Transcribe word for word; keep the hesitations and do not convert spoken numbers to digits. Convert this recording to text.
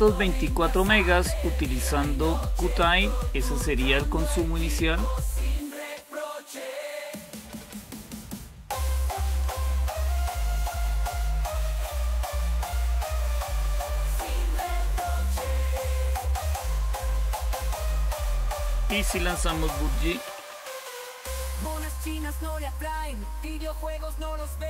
veinticuatro megas utilizando Qtile, ese sería el consumo inicial. Y si lanzamos Budgie, monas chinas no le atraen, videojuegos no los ven.